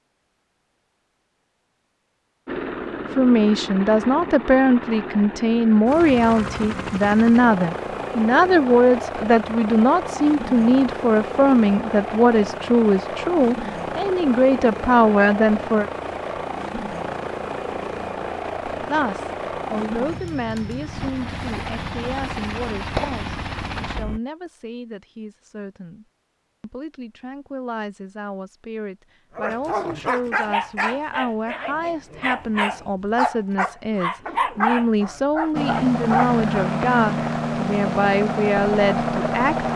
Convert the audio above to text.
Information does not apparently contain more reality than another. In other words, that we do not seem to need for affirming that what is true any greater power than for. Thus, although the man be assumed to acquiesce in what is false, we shall never say that he is certain. Completely tranquilizes our spirit, but also shows us where our highest happiness or blessedness is, namely solely in the knowledge of God, whereby we are led to act